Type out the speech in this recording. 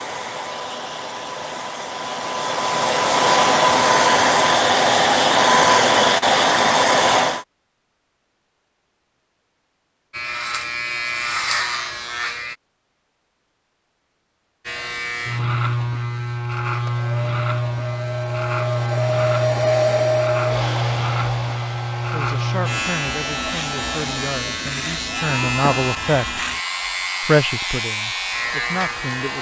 There is a sharp turn at every 20 or 30 yards, and at each turn a novel effect fresh is put in. If not cleaned, it will